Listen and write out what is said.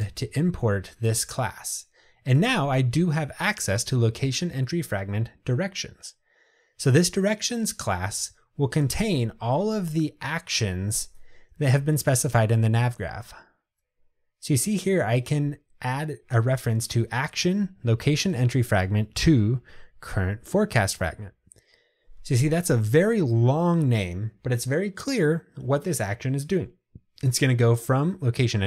to import this class. And now I do have access to location entry fragment directions. So this directions class will contain all of the actions that have been specified in the nav graph. So you see here, I can add a reference to action location entry fragment to current forecast fragment. So you see, that's a very long name, but it's very clear what this action is doing. It's going to go from location